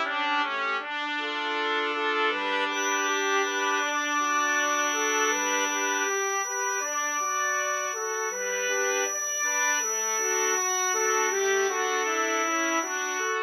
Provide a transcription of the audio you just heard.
(no speech)